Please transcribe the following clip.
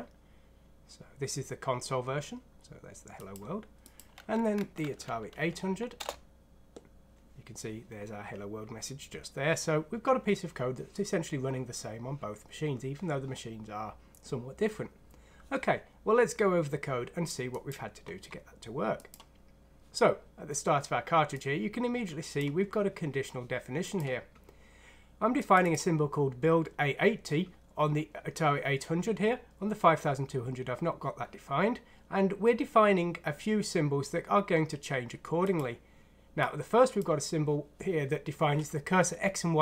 So this is the console version, so there's the Hello World. And then the Atari 800, you can see there's our Hello World message just there. So we've got a piece of code that's essentially running the same on both machines, even though the machines are somewhat different. Okay, well let's go over the code and see what we've had to do to get that to work. So at the start of our cartridge here, you can immediately see we've got a conditional definition here. I'm defining a symbol called build A80 on the Atari 800 here. On the 5200 I've not got that defined, and we're defining a few symbols that are going to change accordingly. Now, the first we've got a symbol here that defines the cursor X and Y